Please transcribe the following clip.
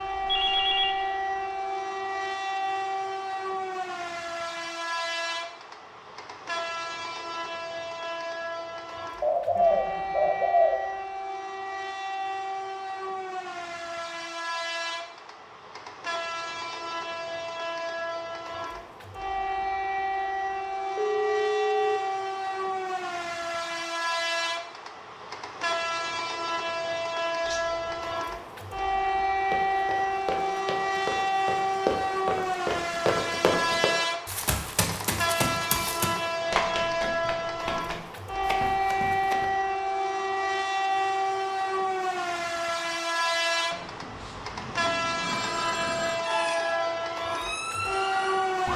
(no speech)